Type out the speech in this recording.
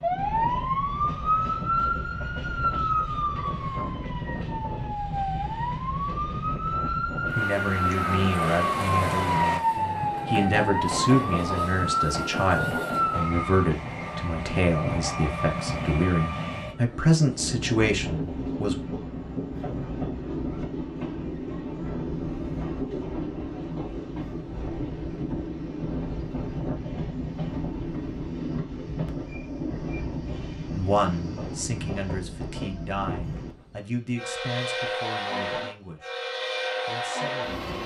He never injured me or any other human. He endeavored to soothe me as a nurse does a child, and reverted to my tale as the effects of delirium. My present situation was one, sinking under his fatigue, dying. I viewed the expanse before me with anguish.